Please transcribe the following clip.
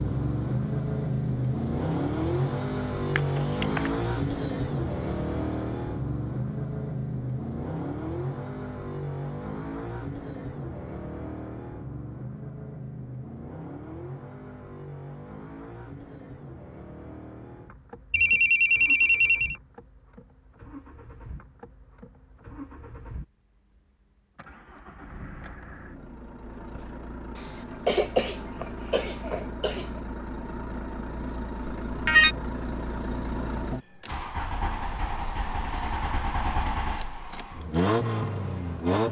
(no speech)